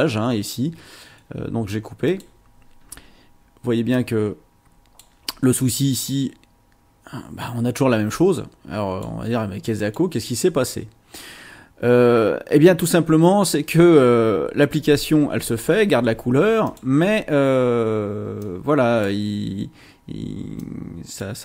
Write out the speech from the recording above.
ici. Donc j'ai coupé. Vous voyez bien que le souci ici, on a toujours la même chose. Alors on va dire, mais qu'est-ce qui s'est passé? Eh bien tout simplement c'est que l'application elle se fait, garde la couleur, mais voilà, ça